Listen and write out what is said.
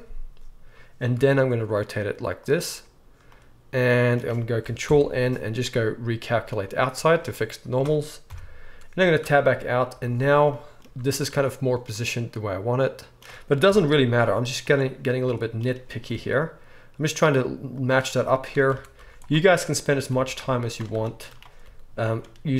and then I'm going to rotate it like this. And I'm going to go Control N and just go recalculate outside to fix the normals. And I'm going to tab back out, and now this is kind of more positioned the way I want it, but it doesn't really matter. I'm just getting a little bit nitpicky here. I'm just trying to match that up here. You guys can spend as much time as you want using